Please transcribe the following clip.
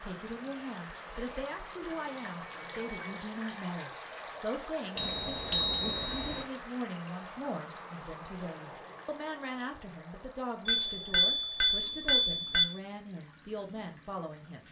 Take it in your hand that if they ask you who I am, say that you do not know." So saying, he kissed her, repeated his warning once more, and went away. The old man ran after him, but the dog reached a door, pushed it open, and ran in, the old man following him.